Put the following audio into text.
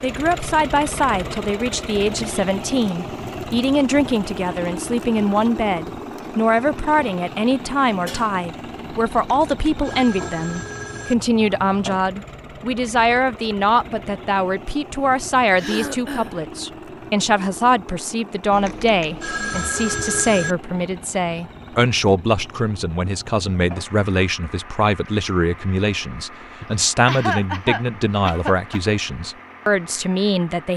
They grew up side by side till they reached the age of 17, eating and drinking together and sleeping in one bed, nor ever parting at any time or tide, wherefore all the people envied them. Continued Amjad, we desire of thee naught but that thou repeat to our sire these 2 couplets. And Shahrazad perceived the dawn of day, and ceased to say her permitted say. Earnshaw blushed crimson when his cousin made this revelation of his private literary accumulations, and stammered in indignant denial of her accusations. Words to mean that they